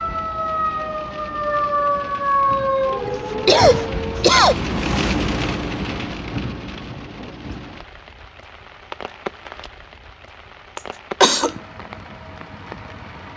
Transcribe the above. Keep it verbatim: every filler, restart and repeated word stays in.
(no speech)